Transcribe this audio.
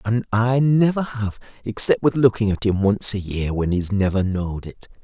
and I never have, except with looking at him once a year when he's never knowed it.